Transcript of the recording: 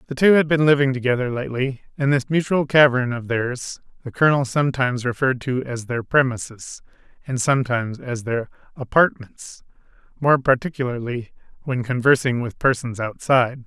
The two had been living together lately, in this mutual cavern of theirs, the colonel sometimes referred to as their premises, and sometimes as their apartments, more particularly when conversing with persons outside.